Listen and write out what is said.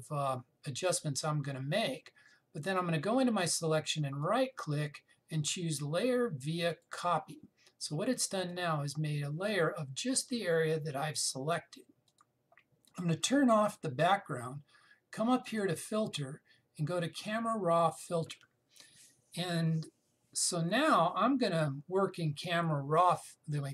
adjustments I'm going to make. But then I'm going to go into my selection and right click and choose Layer via Copy. So what it's done now is made a layer of just the area that I've selected. I'm going to turn off the background, come up here to Filter, and go to Camera Raw Filter. And so now I'm going to work in Camera Raw, the